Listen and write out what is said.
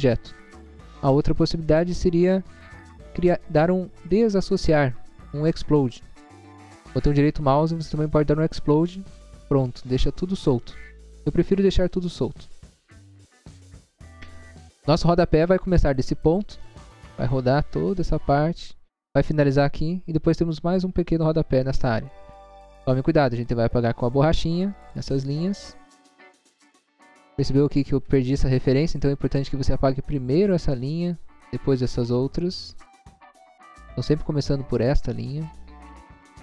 objeto. A outra possibilidade seria dar um desassociar, um explode. Botão direito mouse, você também pode dar um explode. Pronto, deixa tudo solto. Eu prefiro deixar tudo solto. Nosso rodapé vai começar desse ponto, vai rodar toda essa parte, vai finalizar aqui e depois temos mais um pequeno rodapé nesta área. Tome cuidado, a gente vai apagar com a borrachinha essas linhas. Percebeu aqui que eu perdi essa referência, então é importante que você apague primeiro essa linha, depois essas outras. Então sempre começando por esta linha.